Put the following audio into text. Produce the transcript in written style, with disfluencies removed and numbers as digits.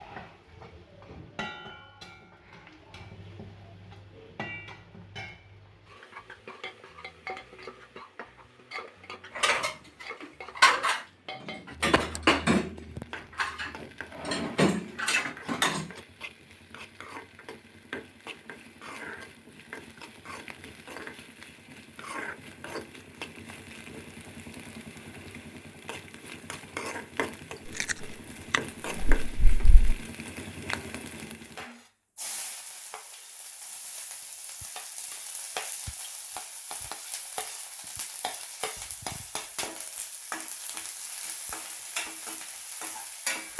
(no speech)